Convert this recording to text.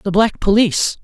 The Black Police.